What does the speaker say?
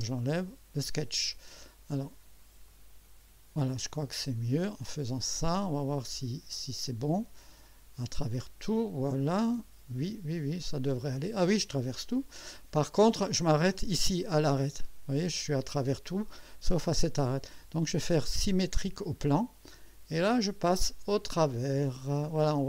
J'enlève le sketch. Alors voilà, je crois que c'est mieux en faisant ça. On va voir si c'est bon à travers tout. Voilà, oui, ça devrait aller. Ah oui, je traverse tout. Par contre, je m'arrête ici à l'arrêt. Vous voyez, je suis à travers tout sauf à cet arrêt. Donc je vais faire symétrique au plan et là je passe au travers. Voilà,